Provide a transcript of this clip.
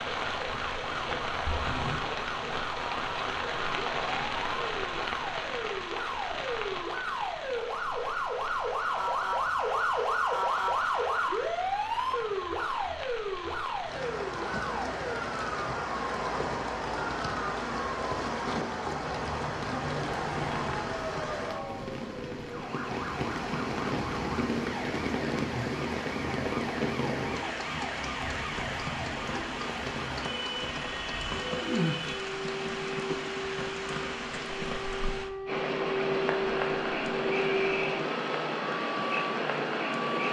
(no speech)